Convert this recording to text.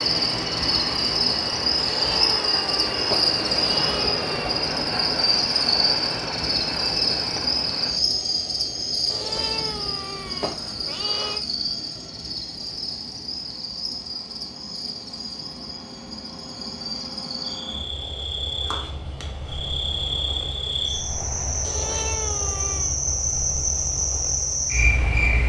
(no speech)